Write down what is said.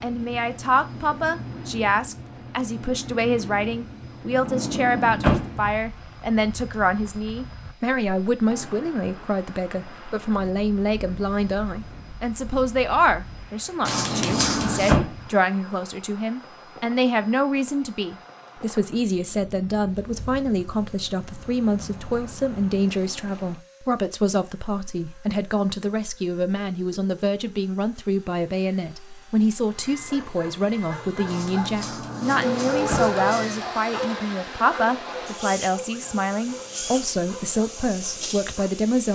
"And may I talk, papa?" she asked, as he pushed away his writing, wheeled his chair about towards the fire, and then took her on his knee. "Mary, I would most willingly," cried the beggar, "but for my lame leg and blind eye." "And suppose they are? They shall not hurt you," he said, drawing her closer to him, "and they have no reason to be." This was easier said than done, but was finally accomplished after 3 months of toilsome and dangerous travel. Roberts was of the party, and had gone to the rescue of a man who was on the verge of being run through by a bayonet, when he saw 2 sepoys running off with the Union Jack. "Not nearly so well as a quiet evening with papa," replied Elsie, smiling. "Also a silk purse, worked by the demoiselle